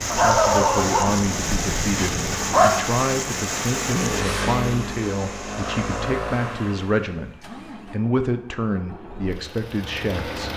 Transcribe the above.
impossible for the army to be defeated, he tried to persuade him with a fine tale which he could take back to his regiment, and with it turn the expected shafts